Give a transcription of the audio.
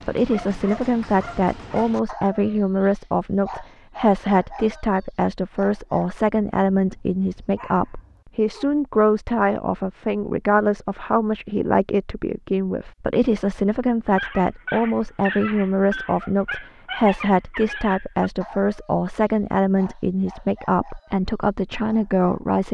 but it is a significant fact that almost every humorist of note has had this type as the first or second element in his makeup. He soon grows tired of a thing regardless of how much he liked it to begin with. But it is a significant fact that almost every humorist of note has had this type as the first or second element in his makeup, and took up the China girl rising